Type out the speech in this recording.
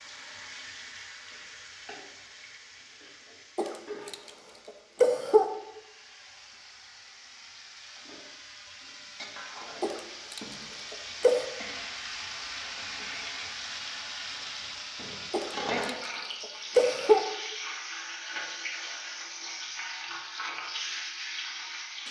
(no speech)